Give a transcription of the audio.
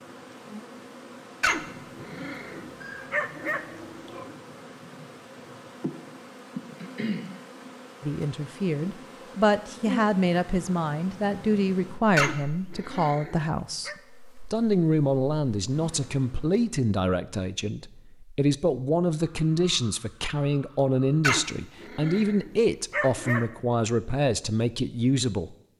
He interfered, but he had made up his mind that duty required him to call at the house. Standing room on land is not a complete indirect agent. It is but one of the conditions for carrying on an industry, and even it often requires repairs to make it usable.